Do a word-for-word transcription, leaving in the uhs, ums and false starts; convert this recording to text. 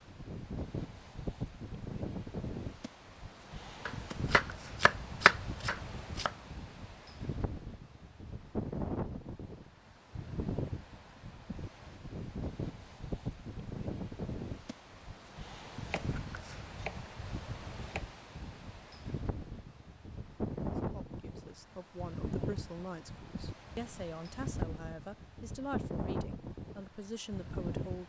Pop gives us of one of the Bristol Knights' crews. The essay on Tasso, however, is delightful reading, and the position the poet holds